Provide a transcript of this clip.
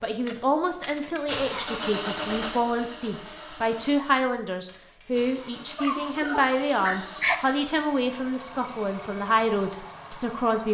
but he was almost instantly extricated from the fallen steed by 2 Highlanders, who, each seizing him by the arm, hurried him away from the scuffle and from the high road. Mr. Crosbie